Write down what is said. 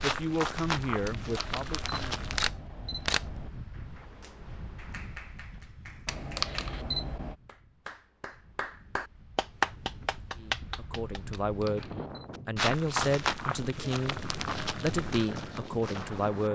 If you will come here with Hobbit's Magic. According to thy word. And Daniel said unto the king, Let it be according to thy word.